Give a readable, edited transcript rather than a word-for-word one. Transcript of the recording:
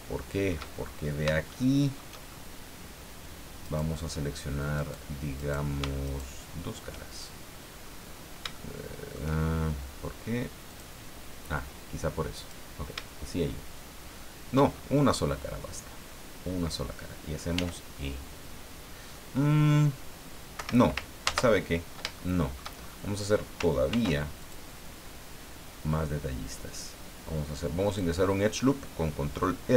¿Por qué? Porque de aquí vamos a seleccionar, digamos, 2 caras. ¿Por qué? Quizá por eso. Ok, así hay. No, una sola cara basta. Una sola cara. Y hacemos E. No, ¿sabe qué? No. Vamos a hacer todavía más detallistas. Vamos a ingresar un edge loop con control R.